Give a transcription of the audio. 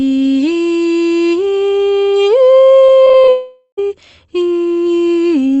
(no speech)